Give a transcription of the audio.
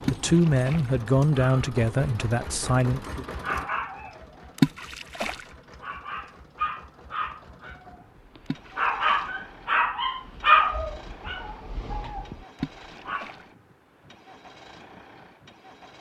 The two men had gone down together into that silent pool.